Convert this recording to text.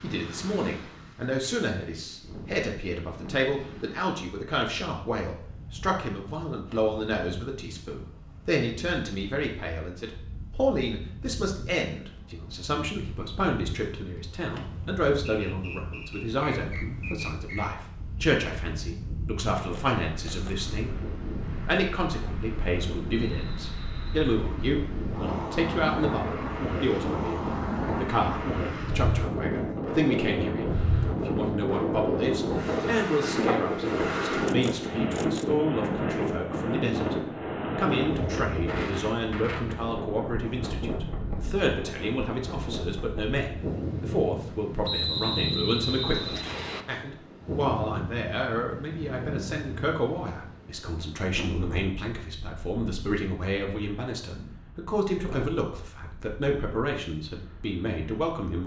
He did it this morning, and no sooner had his head appeared above the table than Algy, with a kind of sharp wail, struck him a violent blow on the nose with a teaspoon. Then he turned to me very pale and said, "Pauline, this must end." On this assumption, he postponed his trip to the nearest town and drove slowly along the roads with his eyes open for signs of life. Church, I fancy, looks after the finances of this thing, and it consequently pays good dividends. You'll move on, you. I'll take you out in the bar, the automobile, the car, the chum-chum wagon, the thing we came here in, if you want to know what bubble is, and we'll scare up some horses to the main street which is full of country folk from the desert. Come in to trade with the Zion Mercantile Cooperative Institute. The 3rd Battalion will have its officers but no men. The 4th will probably have a rendezvous and some equipment. And while I'm there, maybe I better send Kirk a wire. His concentration on the main plank of his platform, the spiriting away of William Bannister, had caused him to overlook the fact that no preparations had been made to welcome him